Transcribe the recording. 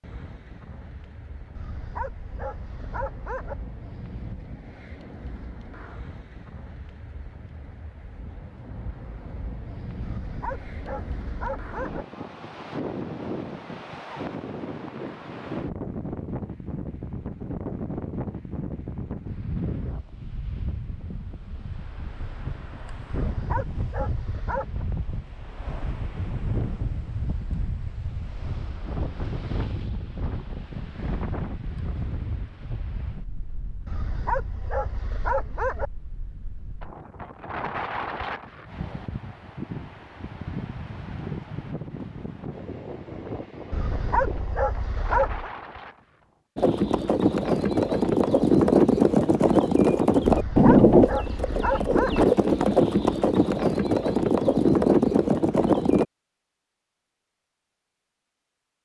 (no speech)